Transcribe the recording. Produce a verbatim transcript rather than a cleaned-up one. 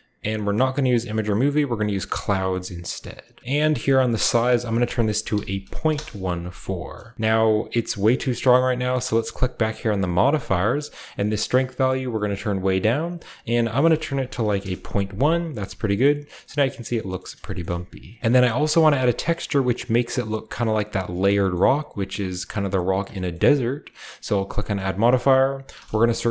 And we're not going to use Imager Movie, we're going to use Clouds instead. And here on the size, I'm going to turn this to a zero point one four. Now, it's way too strong right now, so let's click back here on the modifiers, and this strength value we're going to turn way down, and I'm going to turn it to like a zero point one, that's pretty good. So now you can see it looks pretty bumpy. And then I also want to add a texture which makes it look kind of like that layered rock, which is kind of the rock in a desert. So I'll click on Add Modifier, we're going to search